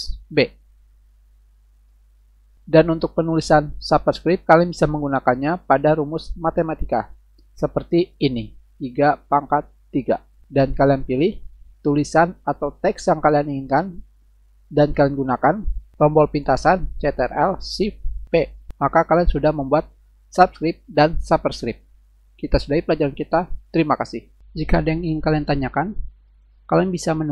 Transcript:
B. Dan untuk penulisan superscript, kalian bisa menggunakannya pada rumus matematika. Seperti ini, 3 pangkat 3. Dan kalian pilih tulisan atau teks yang kalian inginkan. Dan kalian gunakan tombol pintasan Ctrl Shift P. Maka kalian sudah membuat subscript dan superscript. Kita sudahi pelajaran kita. Terima kasih. Jika ada yang ingin kalian tanyakan, kalian bisa menulis